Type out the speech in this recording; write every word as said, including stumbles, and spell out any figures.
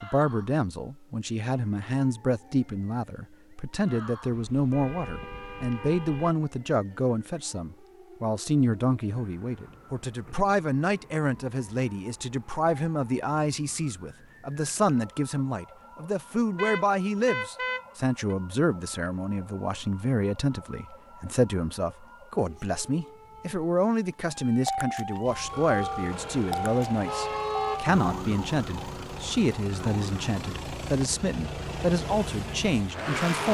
The barber damsel, when she had him a hand's breadth deep in lather, pretended that there was no more water, and bade the one with the jug go and fetch some, while Señor Don Quixote waited. For to deprive a knight-errant of his lady is to deprive him of the eyes he sees with, of the sun that gives him light, of the food whereby he lives. Sancho observed the ceremony of the washing very attentively, and said to himself, God bless me, if it were only the custom in this country to wash squires' beards too as well as knights. Cannot be enchanted. She it is that is enchanted, that is smitten, that is altered, changed, and transformed.